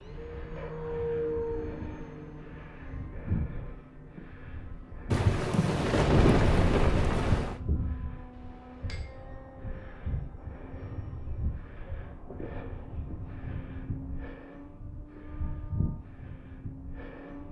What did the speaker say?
(no speech)